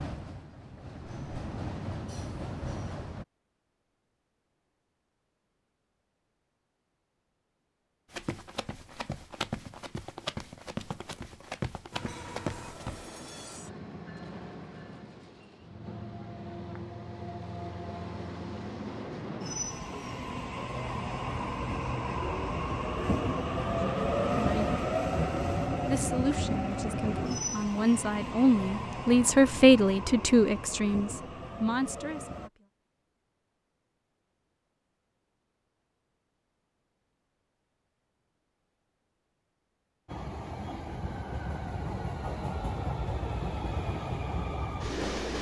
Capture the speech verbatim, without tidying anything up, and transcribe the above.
This solution, which is complete on one side only, leads her fatally to two extremes. Monstrous